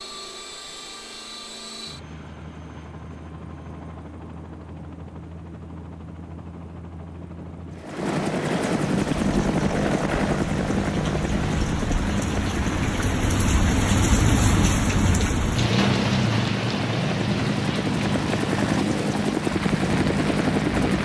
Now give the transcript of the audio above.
(no speech)